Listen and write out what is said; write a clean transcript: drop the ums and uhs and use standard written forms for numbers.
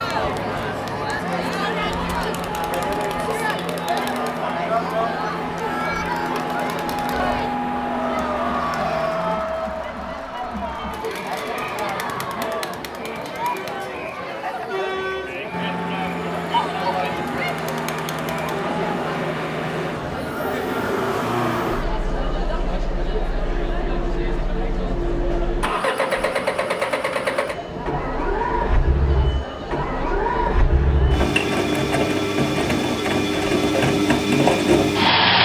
(no speech)